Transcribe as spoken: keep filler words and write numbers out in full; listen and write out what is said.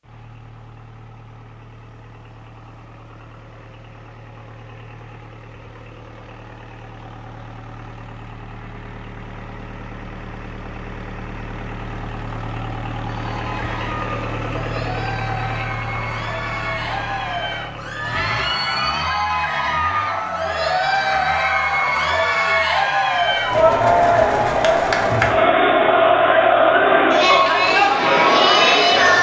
(no speech)